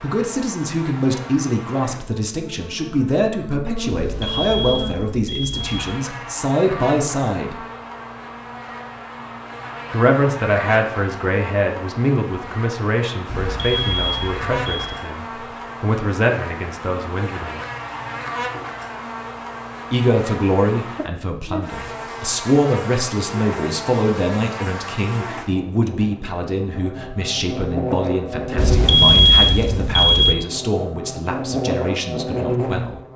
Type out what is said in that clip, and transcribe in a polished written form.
good citizens who can most easily grasp the distinction should be there to perpetuate the higher welfare of these institutions side by side. The reverence that I had for his grey head was mingled with commiseration for his faith in those who were treacherous to him, and with resentment against those who injured him. Eager for glory and for plunder, a swarm of restless nobles followed their knight-errant king, the would-be paladin who, misshapen in body and fantastic in mind, had yet the power to raise a storm which the lapse of generations could not quell.